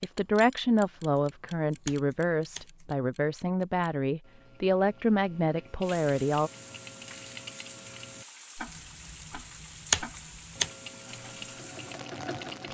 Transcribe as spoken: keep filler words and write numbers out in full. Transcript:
If the direction of flow of current be reversed, by reversing the battery, the electromagnetic polarity also